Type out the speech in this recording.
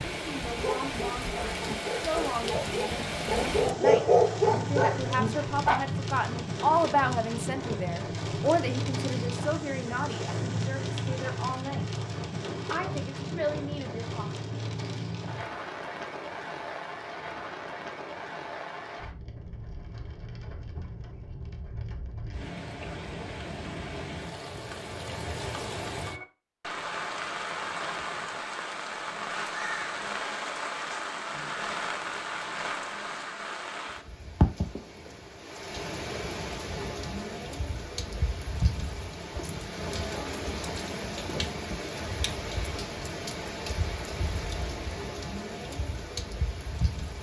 Night. I feel like perhaps her papa had forgotten all about having sent her there, or that he considered her so very naughty as to deserve to stay there all night. I think it's really mean of your papa.